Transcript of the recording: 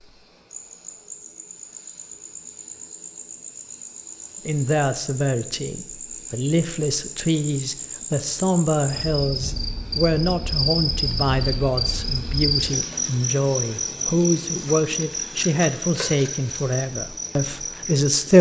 In their severity, the leafless trees, the sombre hills, were not haunted by the gods of beauty and joy, whose worship she had forsaken forever. Life is still